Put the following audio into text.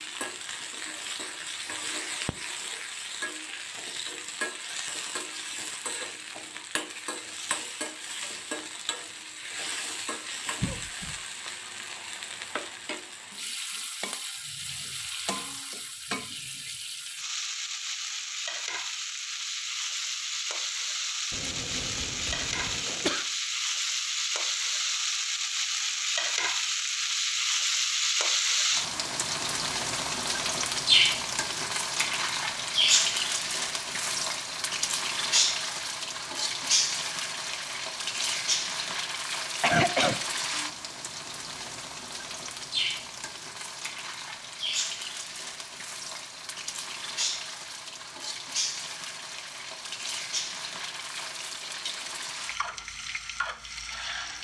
(no speech)